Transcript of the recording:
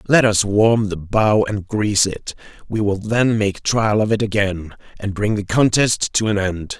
Let us warm the bow and grease it. We will then make trial of it again, and bring the contest to an end.